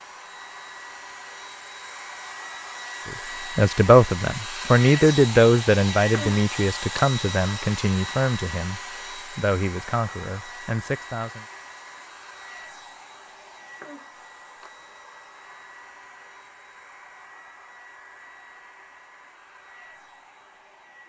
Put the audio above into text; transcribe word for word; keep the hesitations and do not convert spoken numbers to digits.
as to both of them. For neither did those that invited Demetrius to come to them continue firm to him, though he was conqueror, and six thousand